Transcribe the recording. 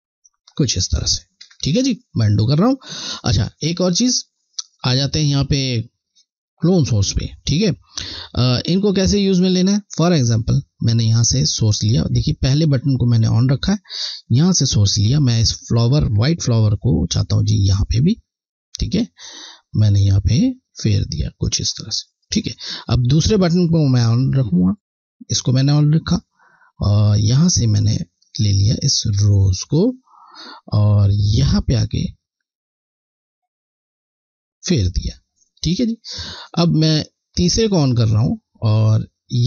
कुछ इस तरह से। ठीक है जी, मैं अंडू कर रहा हूँ। अच्छा, एक और चीज़, आ जाते हैं यहाँ पे क्लोन सोर्स पे। ठीक है, इनको कैसे यूज़ में लेना है। फॉर एग्जांपल मैंने यहाँ से सोर्स लिया, देखिए पहले बटन को मैंने ऑन रखा है, यहाँ से सोर्स लिया, मैं इस फ्लावर, वाइट फ्लावर को चाहता हूँ जी यहाँ पे भी। ठीक है, मैंने यहाँ पे फेर दिया कुछ इस तरह से। ठीक है, अब दूसरे बटन को मैं ऑन रखूँगा, इसको मैंने ऑन रखा और यहाँ से मैंने ले लिया इस रोज को और यहाँ पे आके फेर दिया। ठीक है जी, अब मैं तीसरे को ऑन कर रहा हूँ और